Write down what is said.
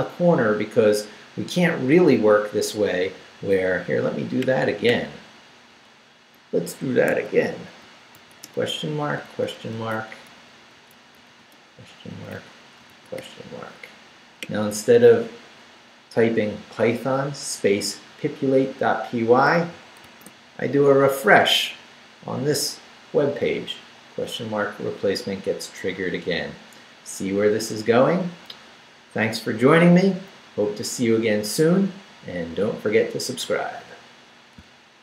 the corner because we can't really work this way where, here, let me do that again. Let's do that again. Question mark, question mark, question mark, question mark. Now instead of typing Python space pipulate.py, I do a refresh on this web page. Question mark replacement gets triggered again. See where this is going? Thanks for joining me. Hope to see you again soon, and don't forget to subscribe.